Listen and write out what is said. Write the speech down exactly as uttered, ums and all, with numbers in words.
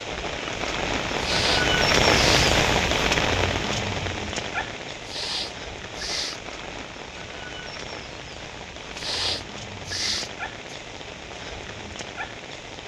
(no speech)